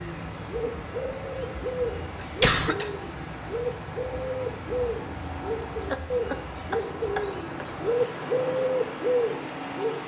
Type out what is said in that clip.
(no speech)